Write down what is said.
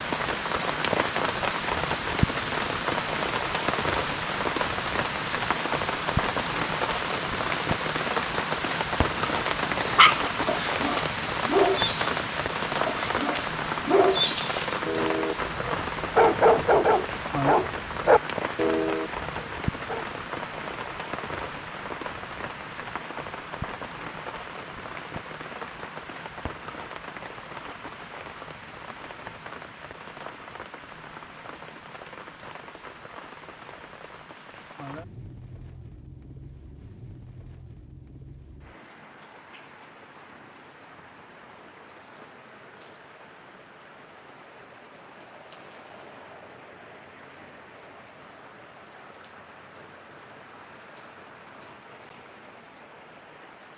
(no speech)